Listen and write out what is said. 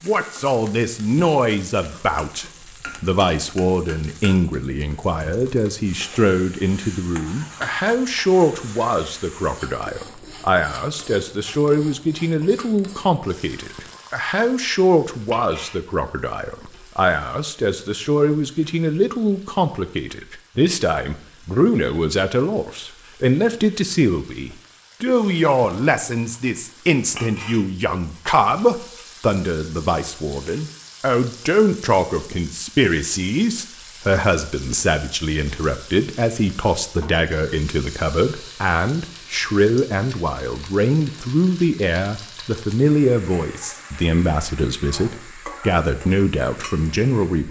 "What's all this noise about?" the Vice-Warden angrily inquired as he strode into the room. "How short was the crocodile?" I asked, as the story was getting a little complicated. "How short was the crocodile?" I asked, as the story was getting a little complicated. This time, Bruno was at a loss, and left it to Sylvie. "Do your lessons this instant, you young cub!" thundered the Vice-Warden. "Oh, don't talk of conspiracies!" her husband savagely interrupted, as he tossed the dagger into the cupboard, and, shrill and wild, reigned through the air the familiar voice. The ambassador's visit, gathered no doubt from general